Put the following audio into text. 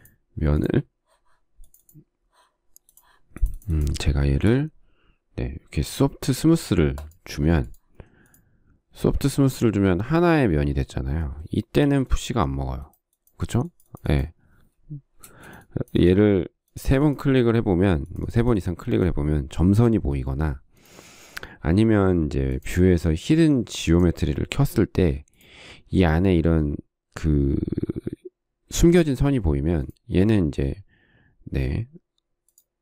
면을 제가 얘를 이렇게 소프트 스무스를 주면 하나의 면이 됐잖아요. 이때는 푸시가 안 먹어요. 그쵸? 네. 얘를 3번 클릭을 해보면 3번 이상 클릭을 해보면 점선이 보이거나 아니면 이제 뷰에서 히든 지오메트리를 켰을 때 이 안에 이런 그 숨겨진 선이 보이면 얘는 이제